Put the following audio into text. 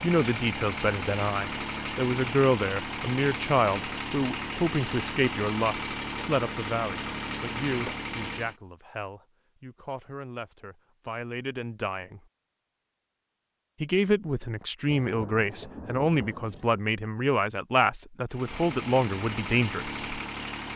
You know the details better than I. There was a girl there, a mere child, who, hoping to escape your lust, fled up the valley. But you jackal of hell, you caught her and left her, violated and dying. He gave it with an extreme ill grace, and only because blood made him realize at last that to withhold it longer would be dangerous.